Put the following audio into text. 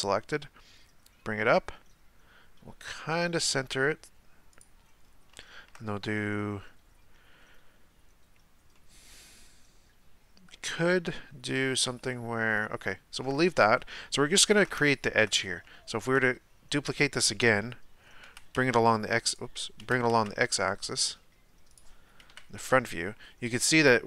selected. Bring it up. We'll kind of center it. And we'll do... We could do something where... Okay, so we'll leave that. So we're just going to create the edge here. So if we were to duplicate this again, bring it along the x-axis, the front view, you can see that